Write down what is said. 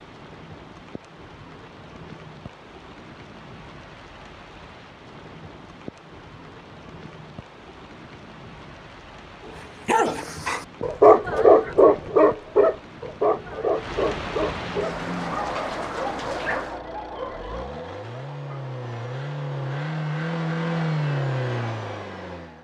(no speech)